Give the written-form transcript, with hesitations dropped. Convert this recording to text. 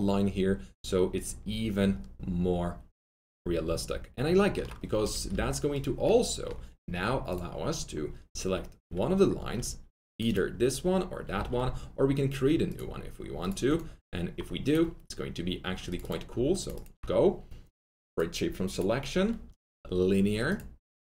line here, so it's even more realistic. And I like it because that's going to also now allow us to select one of the lines, either this one or that one, or we can create a new one if we want to. And if we do, it's going to be actually quite cool. So go, right shape from selection, linear,